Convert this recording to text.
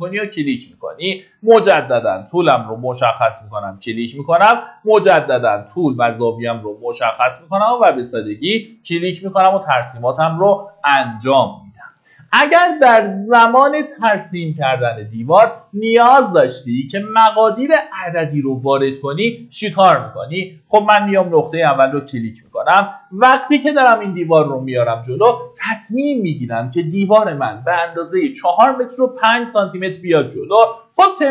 میکنی یا کلیک میکنی. مجددا طولم رو مشخص میکنم، کلیک میکنم، مجددا طول و زاویه‌ام رو مشخص میکنم و به سادگی کلیک میکنم و ترسیماتم رو انجام میدم. اگر در زمان ترسیم کردن دیوار نیاز داشتی که مقادیر عددی رو وارد کنی، چیکار میکنی؟ خب من میام نقطه اول رو کلیک میکنم. وقتی که دارم این دیوار رو میارم جلو، تصمیم میگیرم که دیوار من به اندازه 4 متر و 5 سانتی متر بیاد جلو. خب